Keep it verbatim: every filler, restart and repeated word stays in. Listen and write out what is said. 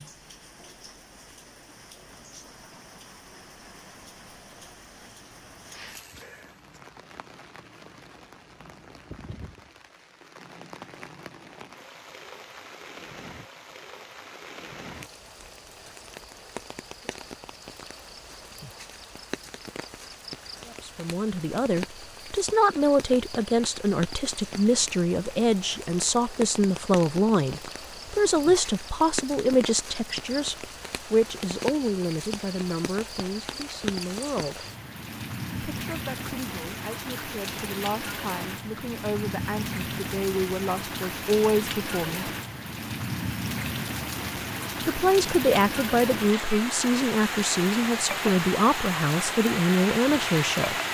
From one to the other does not militate against an artistic mystery of edge and softness in the flow of line. There is a list of possible images textures, which is only limited by the number of things to be seen in the world. Picture of Bakugo as he appeared for the last time, looking over the antique the day we were lost, was always before me. The plays could be acted by the group who, season after season, had secured the Opera House for the annual amateur show.